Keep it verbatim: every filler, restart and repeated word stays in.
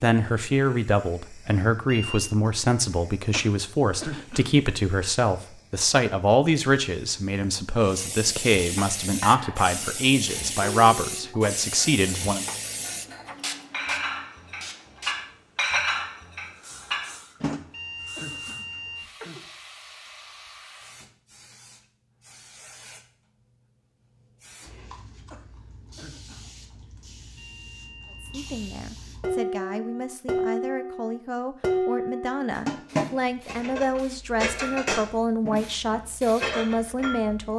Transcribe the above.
Then her fear redoubled, and her grief was the more sensible because she was forced to keep it to herself. The sight of all these riches made him suppose that this cave must have been occupied for ages by robbers who had succeeded in one of sleeping there, said Guy. We must sleep either at Colicos or at Madonna. At length, Amabel was dressed in her purple and white shot silk, her muslin mantle,